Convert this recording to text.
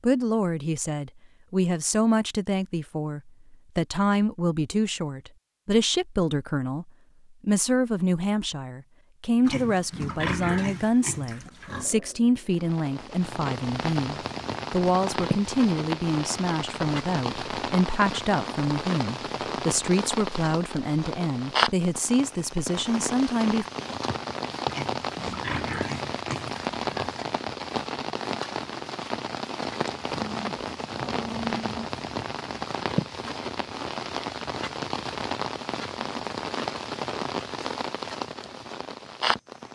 "Good Lord," he said, "we have so much to thank thee for, that time will be too short." But a shipbuilder colonel, Meserve of New Hampshire, came to the rescue by designing a gun sleigh 16 feet in length and 5 in beam. The walls were continually being smashed from without and patched up from within. The streets were plowed from end to end. They had seized this position some time before.